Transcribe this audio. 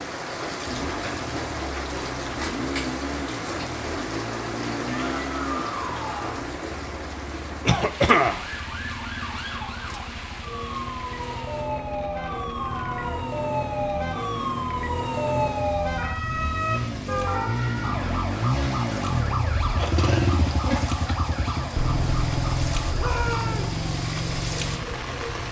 (no speech)